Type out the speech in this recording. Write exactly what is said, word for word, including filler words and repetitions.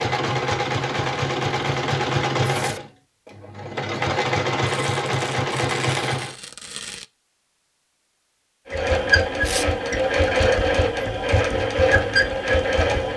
(no speech)